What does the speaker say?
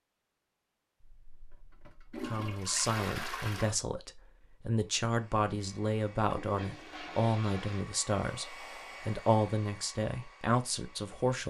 Carmen was silent and desolate, and the charred bodies lay about on it all night under the stars, and all the next day. Outskirts of Horsham